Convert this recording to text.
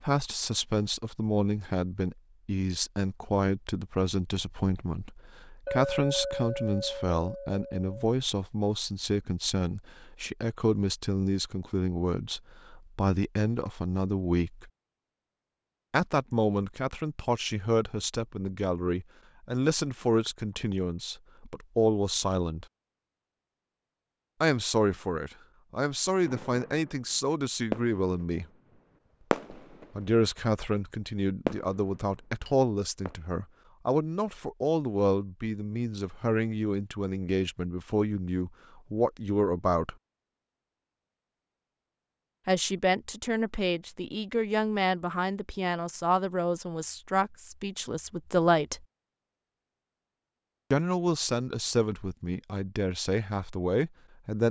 Past suspense of the morning had been eased and quiet to the present disappointment. Catherine's countenance fell, and in a voice of most sincere concern she echoed Miss Tilney's concluding words, "by the end of another week." At that moment Catherine thought she heard her step in the gallery, and listened for its continuance, but all was silent. "I am sorry for it. I am sorry they find anything so disagreeable in me." "My dearest Catherine," continued the other without at all listening to her, "I would not for all the world be the means of hurrying you into an engagement before you knew what you were about." As she bent to turn a page, the eager young man behind the piano saw the rose and was struck speechless with delight. "General will send a servant with me, I dare say, half the way, and then